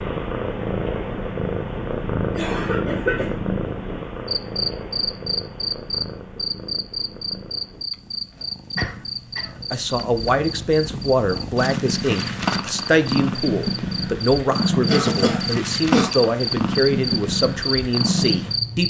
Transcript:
I saw a wide expanse of water, black as ink, a Stygian pool, but no rocks were visible, and it seemed as though I had been carried into a subterranean sea.